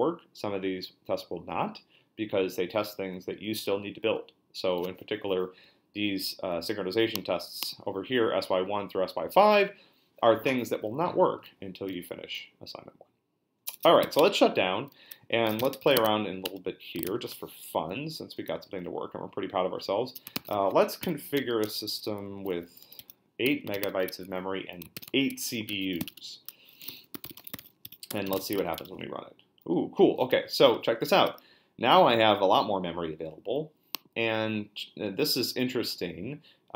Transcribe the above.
work. Some of these tests will not, because they test things that you still need to build. So in particular, these synchronization tests over here, SY1 through SY5, are things that will not work until you finish assignment 1. All right, so let's shut down and let's play around in a little bit here just for fun, since we got something to work and we're pretty proud of ourselves. Let's configure a system with 8 megabytes of memory and 8 CPUs. And let's see what happens when we run it. Ooh, cool. Okay, so check this out. Now I have a lot more memory available, and this is interesting.